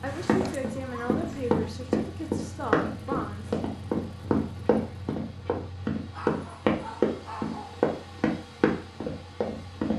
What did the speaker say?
I wish you could examine all the papers, certificates, stock, bonds.